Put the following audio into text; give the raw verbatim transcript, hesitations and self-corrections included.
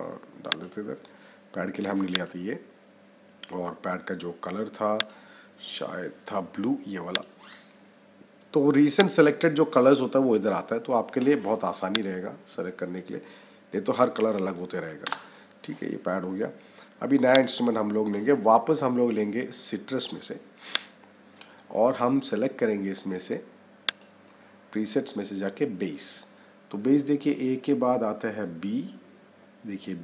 डाल देते इधर। पैड के लिए हमने लिया था ये, और पैड का जो कलर था शायद था ब्लू, ये वाला। तो रीसेंट सेलेक्टेड जो कलर्स होता है वो इधर आता है, तो आपके लिए बहुत आसानी रहेगा सेलेक्ट करने के लिए, नहीं तो हर कलर अलग होते रहेगा। ठीक है, ये पैड हो गया। अभी नया इंस्ट्रूमेंट हम लोग लेंगे, वापस हम लोग लेंगे सिट्रस में से, और हम सेलेक्ट करेंगे इसमें से प्रीसेट्स में से जाके बेस। तो बेस देखिए ए के बाद आता है बी, देखिए